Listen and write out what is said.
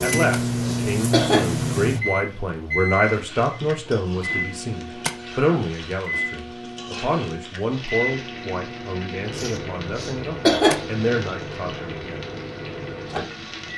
At last came the great wide plain, where neither stock nor stone was to be seen, but only a gallows tree, upon which one poor wight hung dancing upon nothing at all, and their night caught them again.